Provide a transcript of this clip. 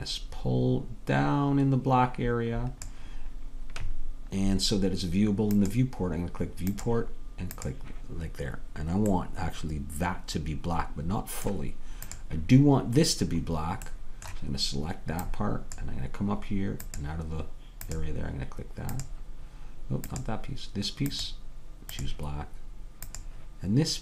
Let's pull down in the block area, and so that it's viewable in the viewport, I'm going to click viewport and click like there. And I want actually that to be black, but not fully. I do want this to be black. So I'm going to select that part, and I'm going to come up here and out of the area there, I'm going to click that. Oh, not that piece. This piece, choose black. And this